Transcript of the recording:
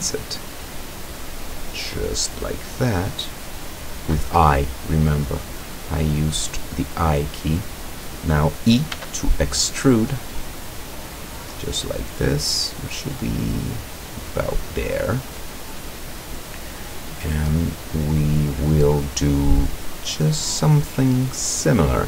That's it. Just like that. With I, remember, I used the I key. Now E to extrude, just like this, which should be about there. And we will do just something similar.